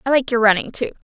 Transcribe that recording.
I like your running too.